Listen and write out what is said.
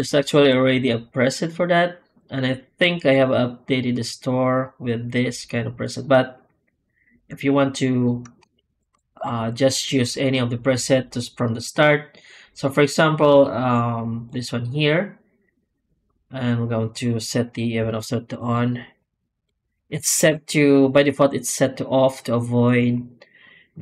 There's actually already a preset for that, and I think I have updated the store with this kind of preset. But if you want to just use any of the presets from the start, so for example, this one here, and we're going to set the event offset to on. It's set to, by default, it's set to off to avoid